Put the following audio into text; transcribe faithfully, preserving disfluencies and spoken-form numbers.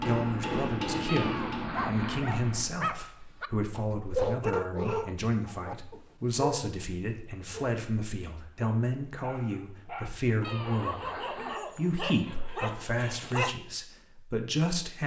Eilmir's brother was killed, and the king himself, who had followed with another army and joined the fight, was also defeated and fled from the field, till men call you the fear of the world. You heap up vast riches, but just